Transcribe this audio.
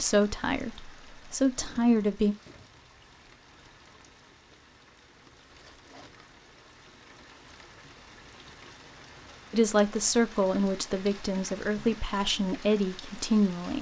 so tired. So tired of being... It is like the circle in which the victims of earthly passion eddy continually.